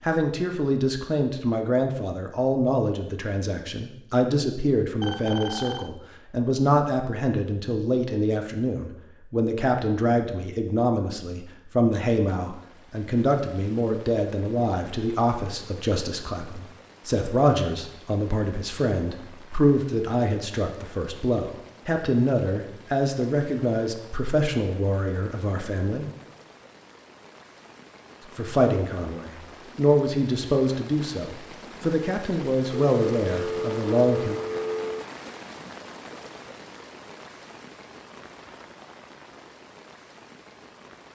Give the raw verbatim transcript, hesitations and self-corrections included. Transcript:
Having tearfully disclaimed to my grandfather all knowledge of the transaction, I disappeared from the family circle, and was not apprehended until late in the afternoon, when the captain dragged me ignominiously from the haymow, and conducted me, more dead than alive, to the office of Justice Clapham. Seth Rodgers, on the part of his friend, proved that I had struck the first blow. Captain Nutter, as the recognized professional warrior of our family, for fighting Conway. Nor was he disposed to do so, for the captain was well aware of the long con-